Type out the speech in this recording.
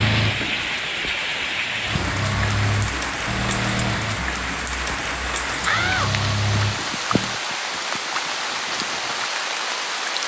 (no speech)